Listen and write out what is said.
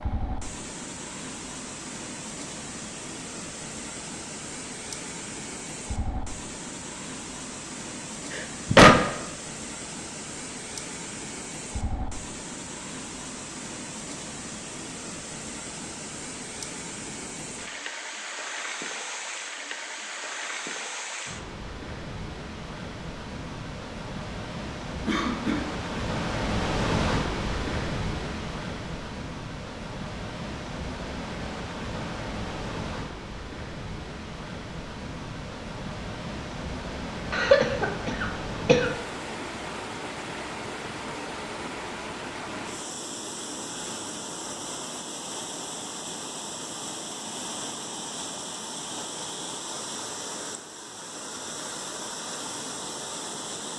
(no speech)